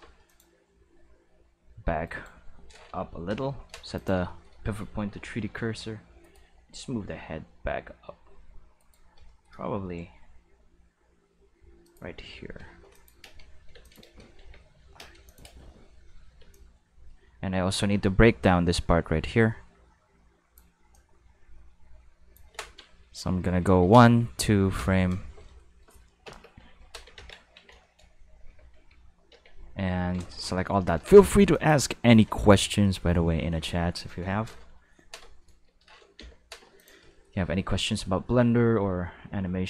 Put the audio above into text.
back up a little, set the pivot point to 3D cursor, just move the head back up, probably right here. And I also need to break down this part right here. So I'm gonna go 1, 2 frame, and select all that. Feel free to ask any questions, by the way, in the chat if you have. If you have any questions about Blender or animation.